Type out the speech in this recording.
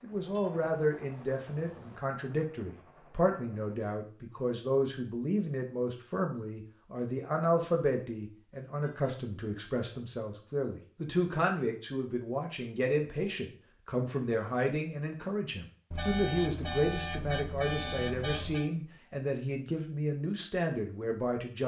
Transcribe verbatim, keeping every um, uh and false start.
It was all rather indefinite and contradictory, partly, no doubt, because those who believe in it most firmly are the analphabeti and unaccustomed to express themselves clearly. The two convicts who have been watching get impatient, come from their hiding, and encourage him. Told that he was the greatest dramatic artist I had ever seen, and that he had given me a new standard whereby to judge